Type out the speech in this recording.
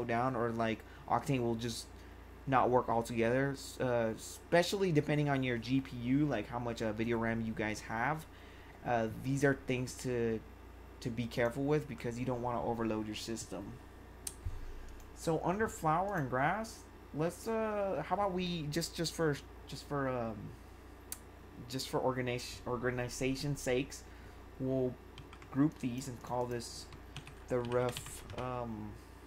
down, or like Octane will just not work altogether, especially depending on your GPU, like how much video RAM you guys have. These are things to be careful with, because you don't want to overload your system. So under flower and grass, let's how about we just for organization's sakes, we'll group these and call this the ref